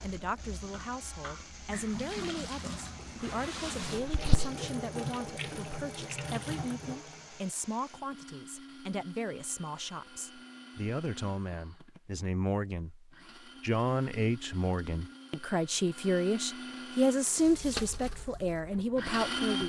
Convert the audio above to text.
and the doctor's little household, as in very many others, the articles of daily consumption that we wanted were purchased every evening in small quantities and at various small shops. The other tall man is named Morgan. John H. Morgan, cried she, furious. He has assumed his respectful air, and he will pout for a week.